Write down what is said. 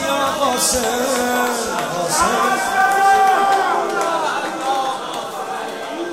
(no speech)